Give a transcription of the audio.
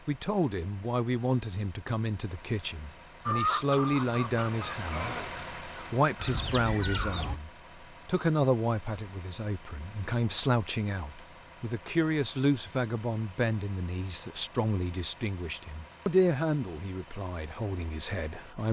We told him why we wanted him to come into the kitchen, and he slowly laid down his hammer, wiped his brow with his own, took another wipe at it with his apron, and came slouching out, with a curious loose vagabond bend in the knees that strongly distinguished him. "Your dear Handel," he replied, holding his head, "I